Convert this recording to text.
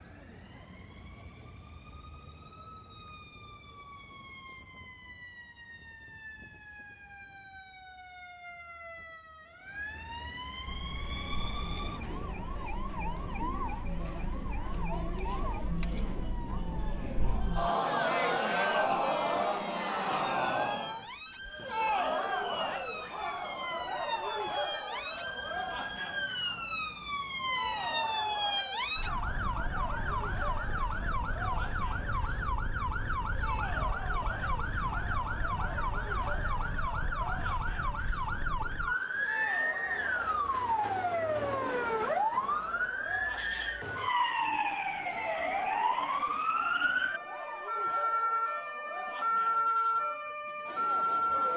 (no speech)